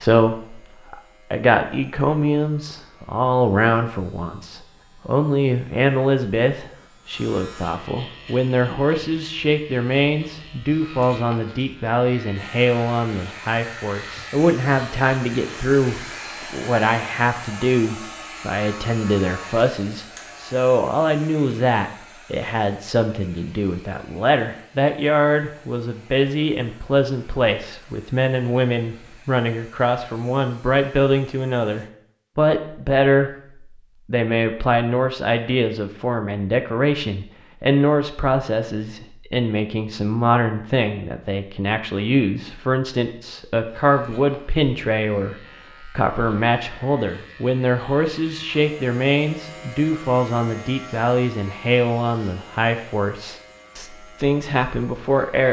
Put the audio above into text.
So I got encomiums all around for once. Only Aunt Elizabeth, she looked thoughtful. When their horses shake their manes, dew falls on the deep valleys and hail on the high forts. I wouldn't have time to get through what I have to do if I attended to their fusses. So all I knew was that it had something to do with that letter. That yard was a busy and pleasant place, with men and women running across from one bright building to another. But better, they may apply Norse ideas of form and decoration, and Norse processes in making some modern thing that they can actually use. For instance, a carved wood pin tray or copper match holder. When their horses shake their manes, dew falls on the deep valleys and hail on the high forts. Things happen before Eric